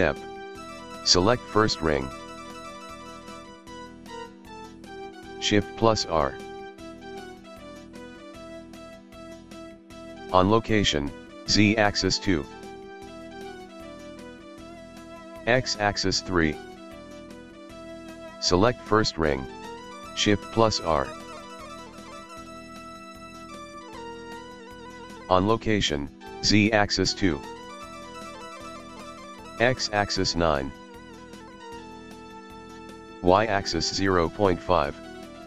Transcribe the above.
Step. Select first ring. Shift+R. On location, Z-axis 2. X-axis 3. Select first ring. Shift+R. On location, Z-axis 2. X-axis 9. Y-axis 0.5.